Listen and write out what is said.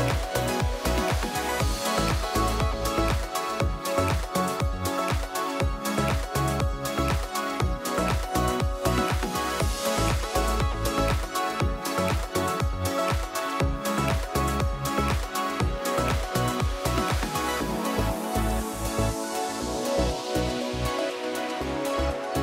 (no speech)